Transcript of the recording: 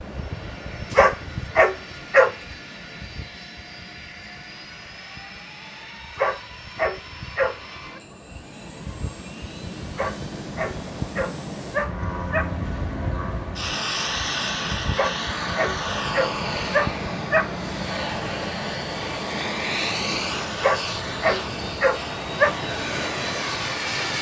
(no speech)